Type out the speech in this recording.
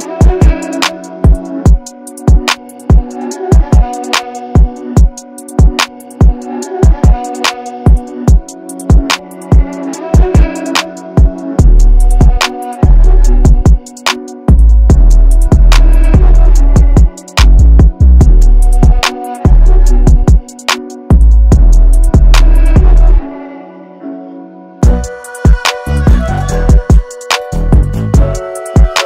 (no speech)